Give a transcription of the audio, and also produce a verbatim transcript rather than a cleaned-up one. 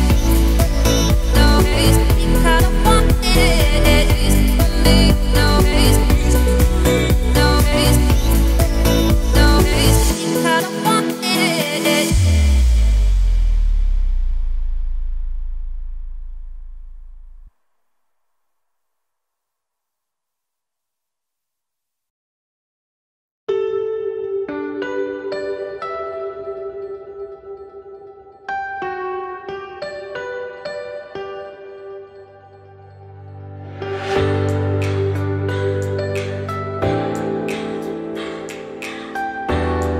(no speech)